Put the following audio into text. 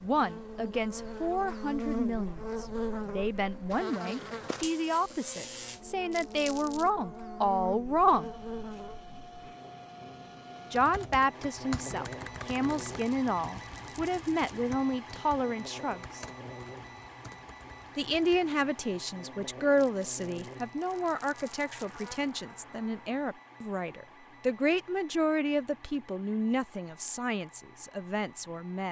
1 against 400 millions. They bent one way, he the opposite, saying that they were wrong, all wrong. John Baptist himself, camel skin and all, would have met with only tolerant shrugs. The Indian habitations which girdle the city have no more architectural pretensions than an Arab writer. The great majority of the people knew nothing of sciences, events, or men.